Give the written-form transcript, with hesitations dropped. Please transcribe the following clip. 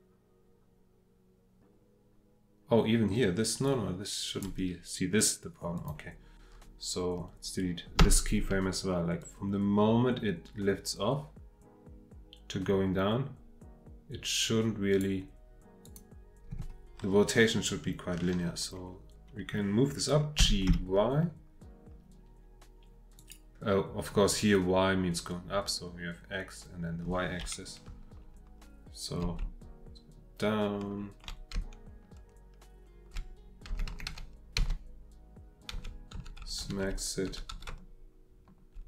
Oh, even here, this shouldn't be. See, this is the problem. Okay, so let's delete this keyframe as well. Like from the moment it lifts off to going down, it shouldn't really. The rotation should be quite linear. So we can move this up. G, Y. Of course, here Y means going up, so we have X and then the Y axis. So down. Smacks it